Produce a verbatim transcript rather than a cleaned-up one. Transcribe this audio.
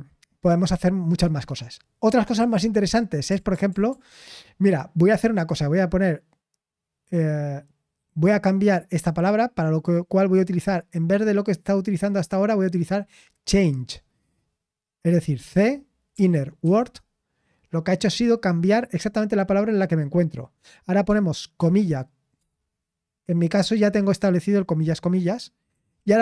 podemos hacer muchas más cosas. Otras cosas más interesantes es, por ejemplo, mira, voy a hacer una cosa, voy a poner, eh, voy a cambiar esta palabra, para lo cual voy a utilizar, en vez de lo que está utilizando hasta ahora, voy a utilizar change. Es decir, C, inner word, lo que ha hecho ha sido cambiar exactamente la palabra en la que me encuentro. Ahora ponemos comilla. En mi caso ya tengo establecido el comillas, comillas.